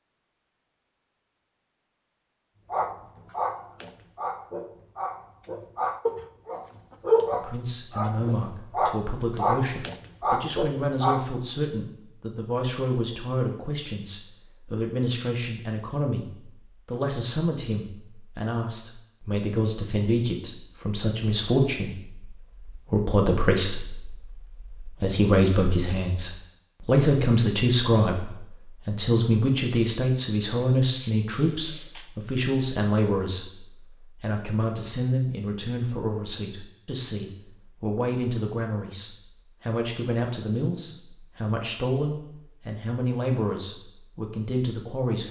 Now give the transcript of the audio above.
Prince and the nomarch tore public devotion, but just when Ranazor felt certain that the viceroy was tired of questions of administration and economy, the latter summoned him and asked, "May the gods defend Egypt from such misfortune," replied the priest, as he raised both his hands. Later comes the chief scribe, and tells me which of the estates of his holiness need troops, officials, and laborers, and I command to send them in return for a receipt. Seed were weighed into the granaries, how much given out to the mills, how much stolen, and how many laborers were condemned to the quarries